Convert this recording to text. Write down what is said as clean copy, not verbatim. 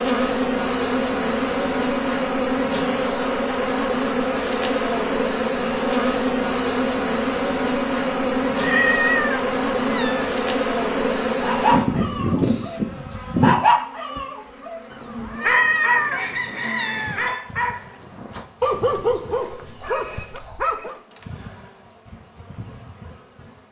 (no speech)